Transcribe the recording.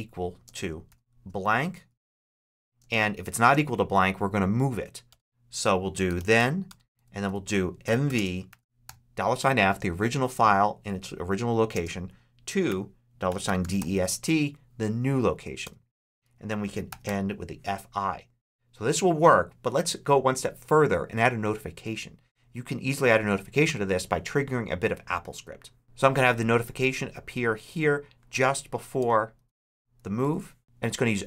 equal to blank. And if it's not equal to blank we're going to move it. So we'll do then and then we'll do MV $F, the original file in its original location, to $DEST, the new location. And then we can end with the FI. So this will work, but let's go one step further and add a notification. You can easily add a notification to this by triggering a bit of AppleScript. So I'm going to have the notification appear here just before the move. And it's going to use